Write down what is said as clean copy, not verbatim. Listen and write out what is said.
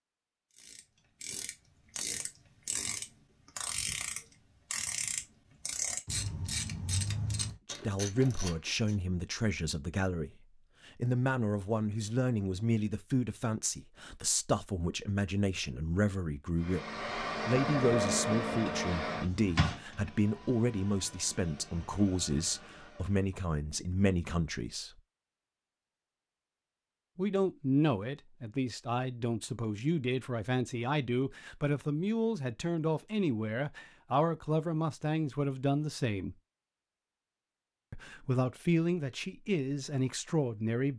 Dalrymple had shown him the treasures of the gallery, in the manner of one whose learning was merely the food of fancy, the stuff on which imagination and reverie grew rich. Lady Rose's small fortune, indeed, had been already mostly spent on causes of many kinds in many countries. We don't know it, at least I don't suppose you did, for I fancy I do, but if the mules had turned off anywhere, our clever mustangs would have done the same. Without feeling that she is an extraordinary